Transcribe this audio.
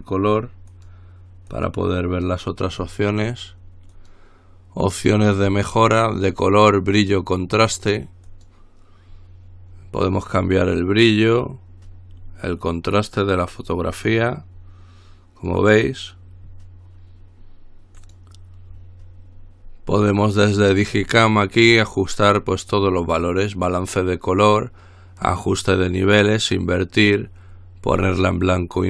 color para poder ver las otras opciones. Opciones de mejora de color, brillo, contraste. Podemos cambiar el brillo, el contraste de la fotografía, como veis. Podemos desde Digicam aquí ajustar pues todos los valores, balance de color, ajuste de niveles, invertir, ponerla en blanco y